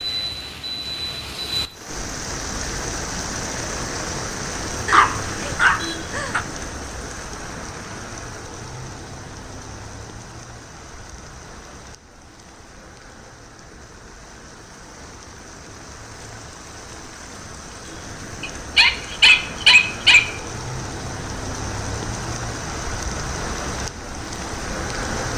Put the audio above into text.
(no speech)